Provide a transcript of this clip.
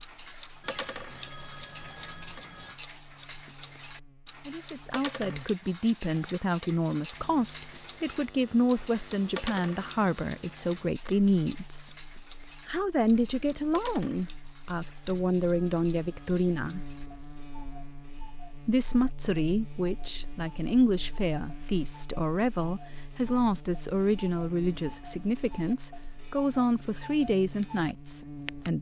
And if its outlet could be deepened without enormous cost, it would give northwestern Japan the harbour it so greatly needs. "How then did you get along?" asked the wondering Doña Victorina. This Matsuri, which, like an English fair, feast or revel, has lost its original religious significance, goes on for 3 days and nights, and